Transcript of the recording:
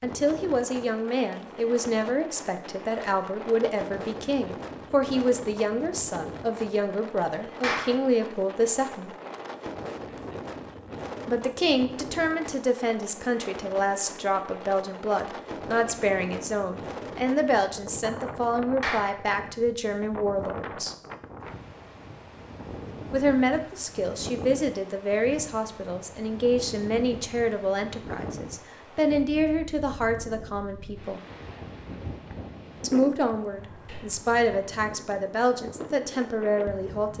Until he was a young man, it was never expected that Albert would ever be king, for he was the younger son of the younger brother of King Leopold II. But the king, determined to defend his country to the last drop of Belgian blood, not sparing his own, and the Belgians sent the following reply back to the German warlords. With her medical skill she visited the various hospitals and engaged in many charitable enterprises that endeared her to the hearts of the common people. Moved onward, in spite of attacks by the Belgians that temporarily halted